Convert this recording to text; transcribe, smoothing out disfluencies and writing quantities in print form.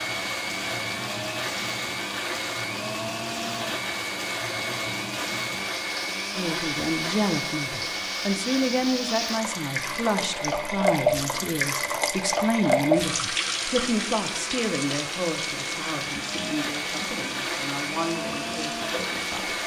And yelled me, and soon again was at my side, flushed with pride and tears, exclaiming in English, flipping flocks, steering their course to the south and seeing their company in our wandering through the riverside.